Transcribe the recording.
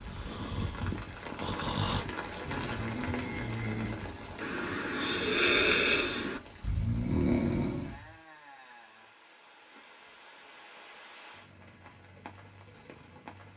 (no speech)